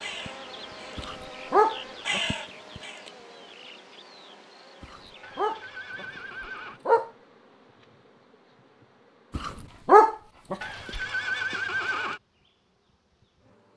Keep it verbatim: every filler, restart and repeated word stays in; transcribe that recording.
(no speech)